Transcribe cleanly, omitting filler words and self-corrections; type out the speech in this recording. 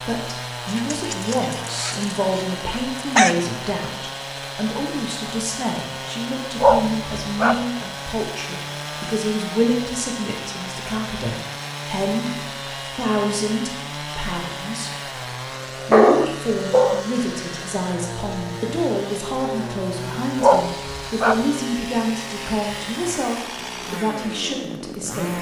But he was at once involved in a painful maze of doubt, and almost of dismay. She looked upon him as mean and paltry because he was willing to submit to Mr. Camperdown. £10,000. Lord Fawn riveted his eyes upon him. The door was hardly closed behind him, but Lizzie began to declare to herself that he shouldn't escape